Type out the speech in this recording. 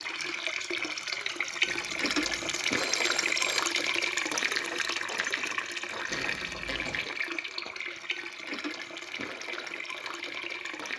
(no speech)